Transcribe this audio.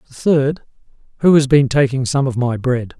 The third, who has been taking some of my bread?